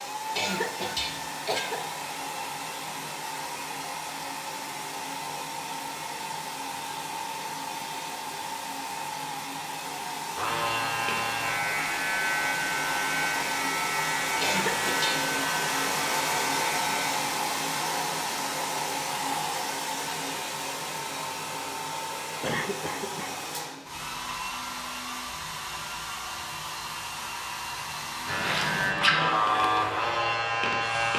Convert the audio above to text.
(no speech)